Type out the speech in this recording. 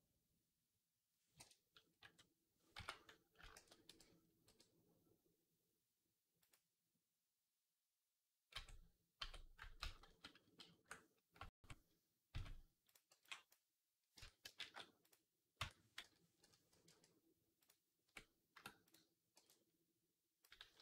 (no speech)